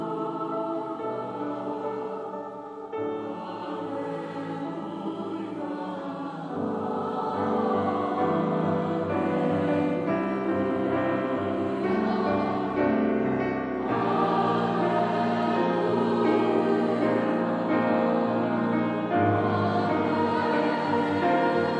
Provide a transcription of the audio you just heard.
(no speech)